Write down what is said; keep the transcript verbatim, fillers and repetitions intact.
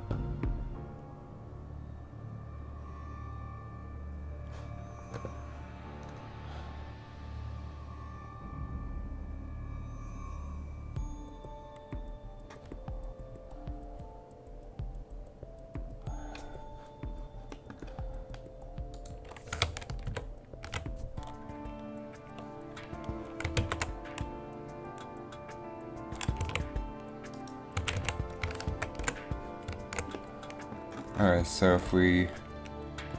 Alright, so if we